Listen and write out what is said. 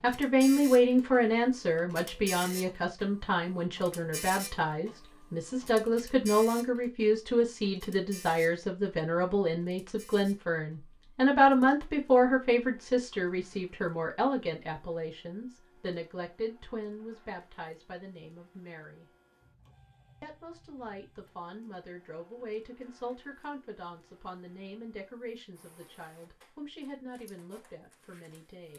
After vainly waiting for an answer, much beyond the accustomed time when children are baptized, Mrs. Douglas could no longer refuse to accede to the desires of the venerable inmates of Glenfern, and about a month before her favored sister received her more elegant appellations, the neglected twin was baptized by the name of Mary. With utmost delight, the fond mother drove away to consult her confidants upon the name and decorations of the child, whom she had not even looked at for many days.